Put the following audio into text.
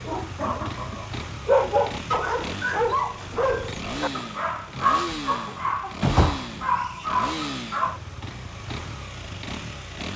(no speech)